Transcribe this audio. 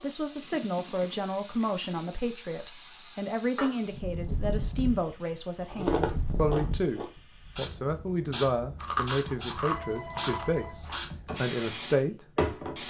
This was the signal for a general commotion on the Patriot, and everything indicated that a steamboat race was at hand. Following 2. Whatsoever we desire, the motive of hatred is base, and in a state